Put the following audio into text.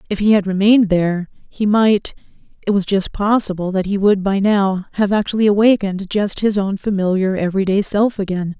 If he had remained there, it was just possible that he would by now have actually awakened just his own familiar everyday self again.